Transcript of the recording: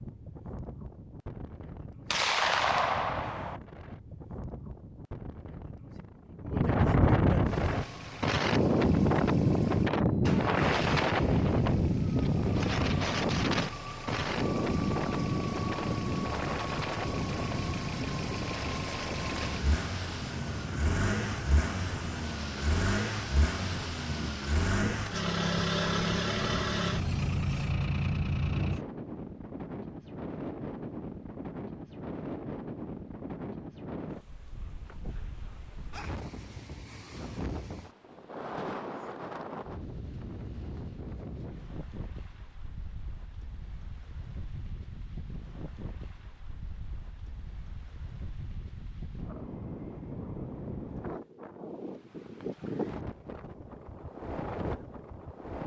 (no speech)